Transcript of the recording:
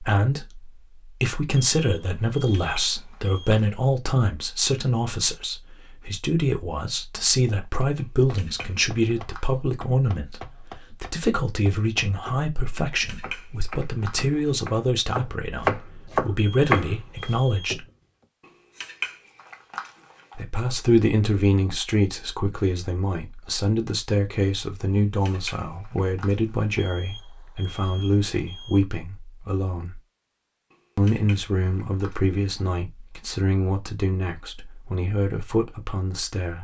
And if we consider that nevertheless there have been at all times certain officers whose duty it was to see that private buildings contributed to public ornament, the difficulty of reaching high perfection with but the materials of others to operate on will be readily acknowledged. They passed through the intervening streets as quickly as they might, ascended the staircase of the new domicile, were admitted by Jerry, and found Lucy weeping, alone in his room of the previous night, considering what to do next, when he heard a foot upon the stair.